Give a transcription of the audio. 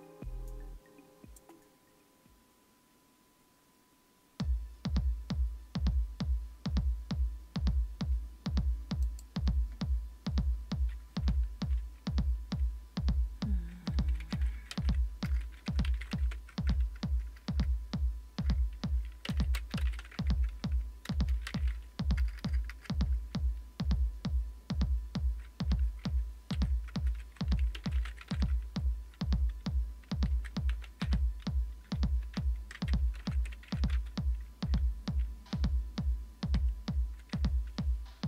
(no speech)